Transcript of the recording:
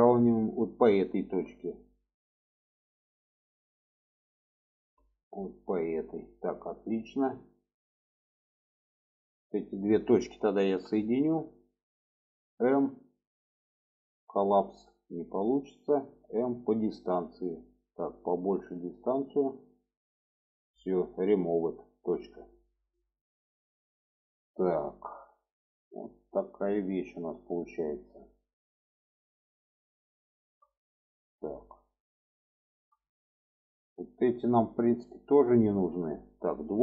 Сравниваем вот по этой точке. Вот по этой. Так, отлично. Эти две точки тогда я соединю. М. Коллапс не получится. М по дистанции. Так, побольше дистанцию. Все, remove. Точка. Так. Вот такая вещь у нас получается. Так. Вот эти нам, в принципе, тоже не нужны. Так,